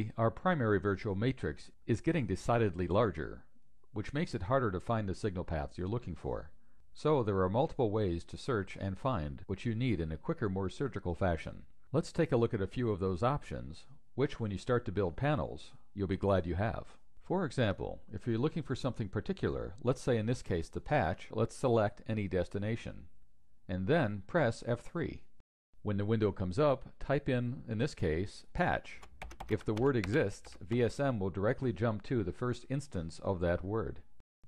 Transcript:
Our primary virtual matrix is getting decidedly larger, which makes it harder to find the signal paths you're looking for. So there are multiple ways to search and find what you need in a quicker, more surgical fashion. Let's take a look at a few of those options, which when you start to build panels, you'll be glad you have. For example, if you're looking for something particular, let's say in this case the patch, let's select any destination, and then press F3. When the window comes up, type in this case, patch. If the word exists, VSM will directly jump to the first instance of that word.